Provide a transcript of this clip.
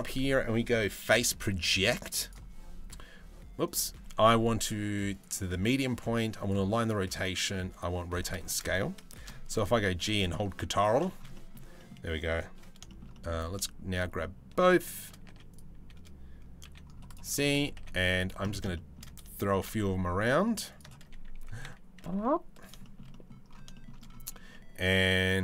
up here and we go face project. Oops. I want to the medium point. I want to align the rotation. I want rotate and scale. So if I go G and hold Ctrl, there we go. Let's now grab both. C, and I'm just going to throw a few of them around. And